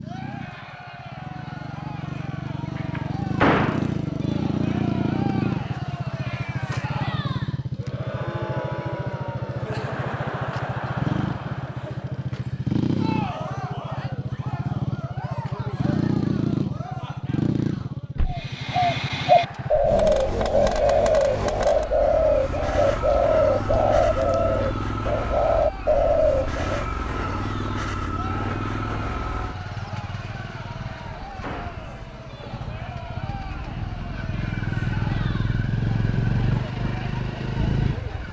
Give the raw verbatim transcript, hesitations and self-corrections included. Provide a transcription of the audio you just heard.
(no speech)